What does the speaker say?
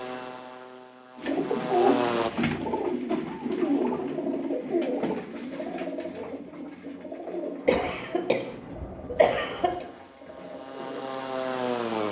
(no speech)